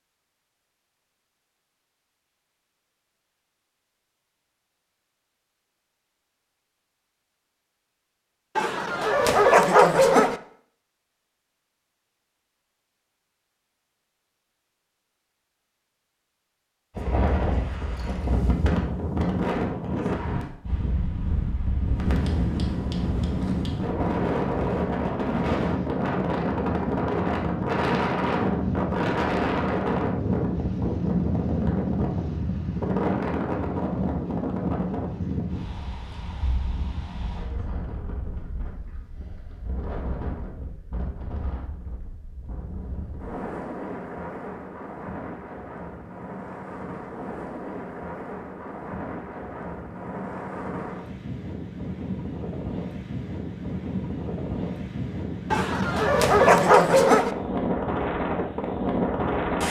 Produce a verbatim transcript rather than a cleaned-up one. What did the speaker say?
(no speech)